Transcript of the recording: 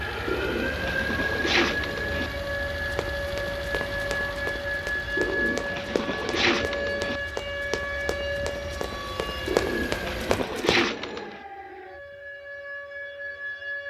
(no speech)